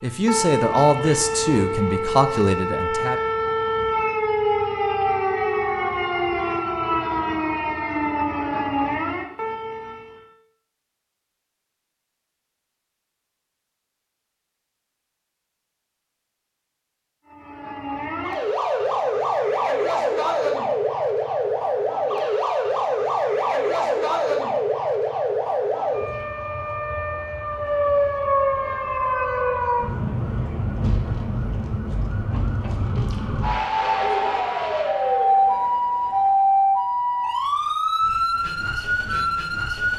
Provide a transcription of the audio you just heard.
If you say that all this too can be calculated and tapped,